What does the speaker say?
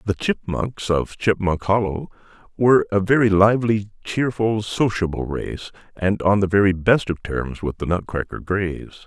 The Chipmunks of Chipmunk Hollow were a very lively, cheerful, sociable race, and on the very best of terms with the Nutcracker Grays.